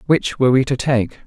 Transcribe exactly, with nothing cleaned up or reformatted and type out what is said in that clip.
Which were we to take?